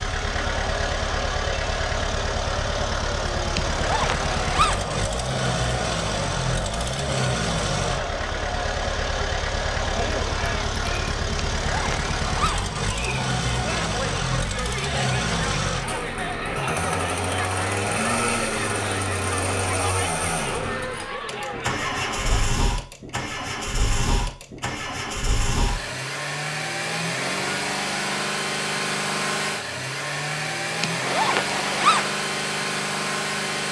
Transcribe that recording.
(no speech)